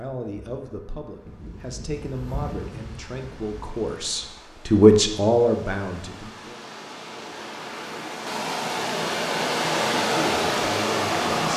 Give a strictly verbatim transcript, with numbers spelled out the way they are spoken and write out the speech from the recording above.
morality of the public has taken a moderate and tranquil course, to which all are bound to